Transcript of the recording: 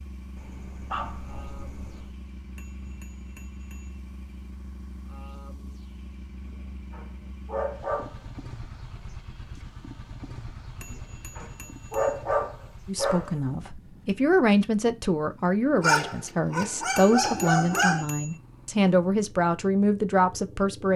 Spoken of. If your arrangements at tour are your arrangements, Fergus, those of London are mine. His hand over his brow to remove the drops of perspiration